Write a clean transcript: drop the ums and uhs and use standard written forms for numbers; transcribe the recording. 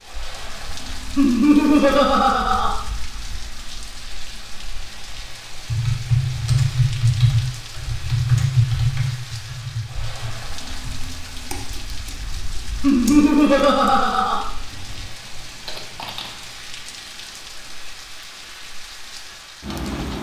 (no speech)